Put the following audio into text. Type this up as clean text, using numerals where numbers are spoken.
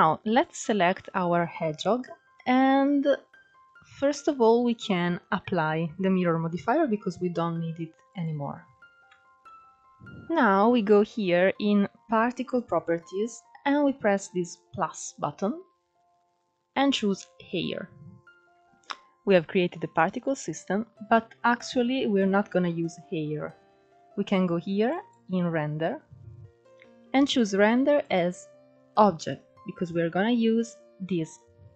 Now let's select our hedgehog, and first of all we can apply the mirror modifier because we don't need it anymore. Now we go here in particle properties and we press this plus button and choose hair. We have created a particle system, but actually we're not going to use hair. We can go here in render and choose render as object because we're going to use this